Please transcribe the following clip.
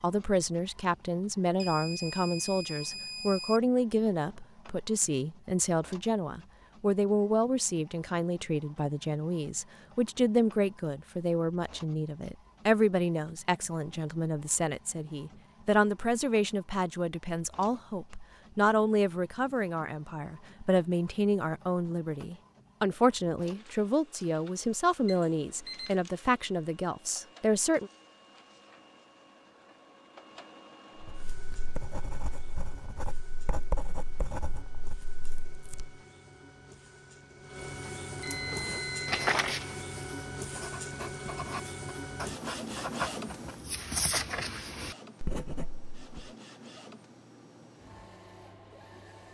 All the prisoners, captains, men-at-arms, and common soldiers were accordingly given up, put to sea, and sailed for Genoa, where they were well received and kindly treated by the Genoese, which did them great good, for they were much in need of it. "Everybody knows, excellent gentlemen of the Senate," said he, "that on the preservation of Padua depends all hope, not only of recovering our empire, but of maintaining our own liberty." Unfortunately, Trivulzio was himself a Milanese, and of the faction of the Guelphs. There is certain